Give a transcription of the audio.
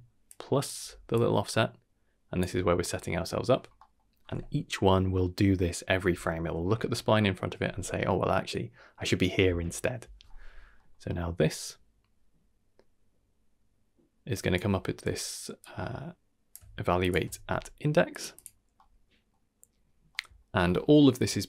plus the little offset. And this is where we're setting ourselves up. And each one will do this every frame. It will look at the spline in front of it and say, oh, well, actually, I should be here instead. So now this is going to come up at this evaluate at index. And all of this is